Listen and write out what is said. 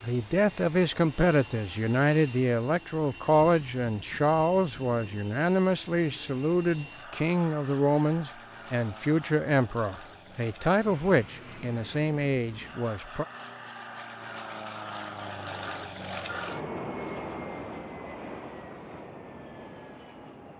The death of his competitors united the Electoral College, and Charles was unanimously saluted King of the Romans and future Emperor; a title which, in the same age, was